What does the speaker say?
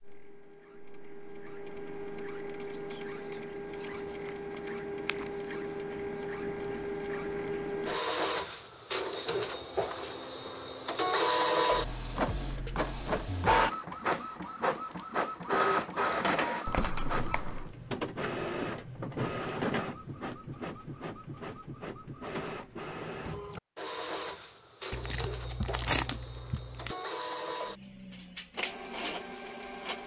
(no speech)